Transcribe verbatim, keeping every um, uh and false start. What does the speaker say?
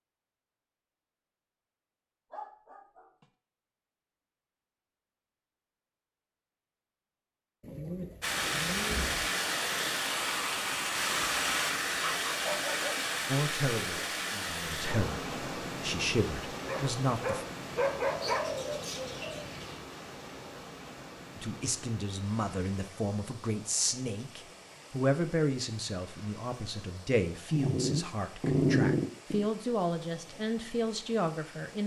More terrible than terror, she shivered, was not the... to Iskander's mother in the form of a great snake? Whoever buries himself in the opposite of day feels his heart contract. Field zoologist and fields geographer in